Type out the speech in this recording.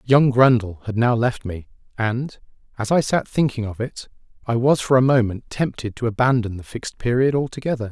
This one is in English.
Young Grundle had now left me, and, as I sat thinking of it, I was for a moment tempted to abandon the Fixed Period altogether.